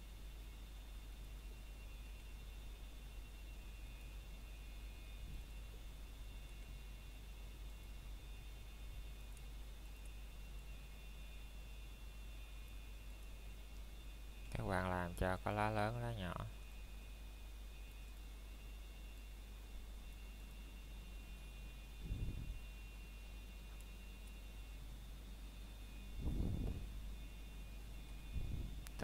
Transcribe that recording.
Các bạn làm cho có lá lớn lá nhỏ.